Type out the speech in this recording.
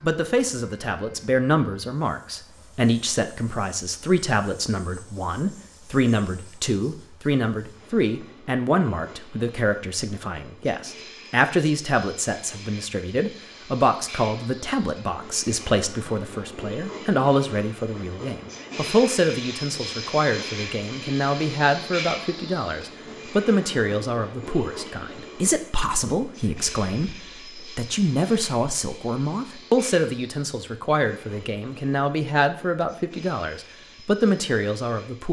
But the faces of the tablets bear numbers or marks, and each set comprises 3 tablets numbered 1, 3 numbered 2, 3 numbered 3, and 1 marked with a character signifying guest. After these tablet sets have been distributed, a box called the tablet box is placed before the first player, and all is ready for the real game. A full set of the utensils required for the game can now be had for about $50, but the materials are of the poorest kind. "Is it possible," he exclaimed, "that you never saw a silkworm moth?" A full set of the utensils required for the game can now be had for about $50, but the materials are of the poorest